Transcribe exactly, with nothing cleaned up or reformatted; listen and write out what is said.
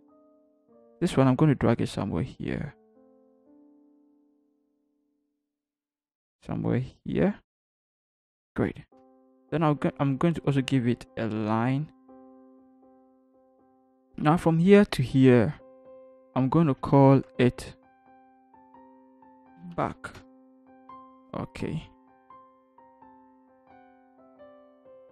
This one, I'm going to drag it somewhere here. Somewhere here. Great. Then I'll go I'm going to also give it a line. Now from here to here, I'm going to call it back. Okay.